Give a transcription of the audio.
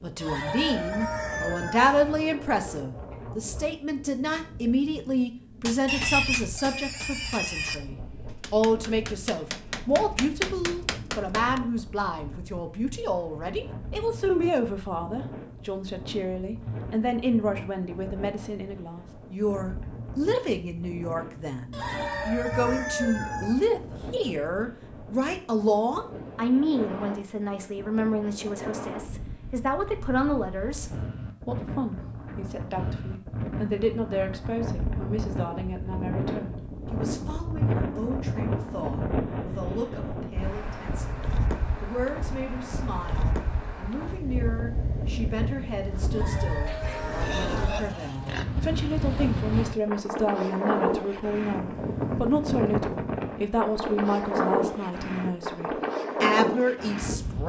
But to Undine, though undoubtedly impressive, the statement did not immediately present itself as a subject for pleasantry. "Oh, to make yourself more beautiful for a man who's blind with your beauty already?" "It will soon be over, father," John said cheerily, and then in rushed Wendy with the medicine in a glass. "You're living in New York, then? You're going to live here right along?" "I mean," Wendy said nicely, remembering that she was hostess, "is that what they put on the letters?" "What fun," he said doubtfully, and they did not dare expose him when Mrs. Darling had now returned. He was following her own train of thought with a look of pale intensity. The words made her smile, and moving nearer, she bent her head and stood still while he undid her veil. Such a little thing for Mr. and Mrs. Darling and Mother to recall now, but not so little if that was to be Michael's last night in the nursery. "Abner E. Spragg!"